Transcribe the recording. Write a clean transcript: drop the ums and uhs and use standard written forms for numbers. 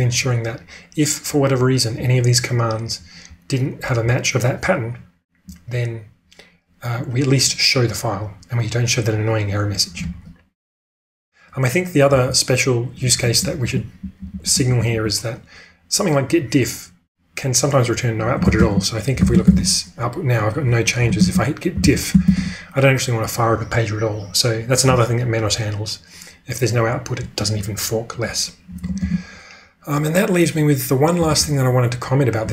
ensuring that if for whatever reason any of these commands didn't have a match of that pattern, then we at least show the file and we don't show that annoying error message. I think the other special use case that we should signal here is that something like get diff can sometimes return no output at all. So I think if we look at this output now, I've got no changes. If I hit get diff, I don't actually want to fire up a pager at all. So that's another thing that Manus handles. If there's no output, it doesn't even fork less. And that leaves me with the one last thing that I wanted to comment about